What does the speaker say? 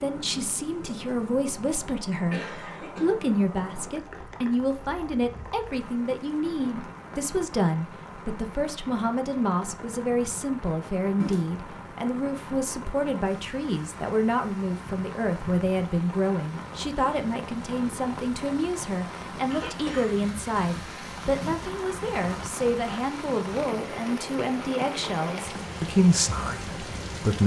Then she seemed to hear a voice whisper to her, "Look in your basket, and you will find in it everything that you need." This was done, but the first Mohammedan mosque was a very simple affair indeed, and the roof was supported by trees that were not removed from the earth where they had been growing. She thought it might contain something to amuse her, and looked eagerly inside, but nothing was there save a handful of wool and 2 empty eggshells. The king sighed, but